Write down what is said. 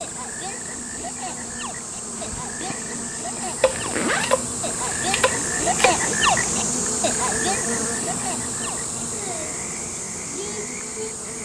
(no speech)